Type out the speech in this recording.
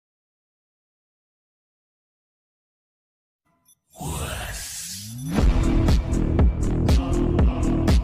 (no speech)